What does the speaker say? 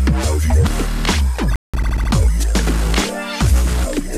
(no speech)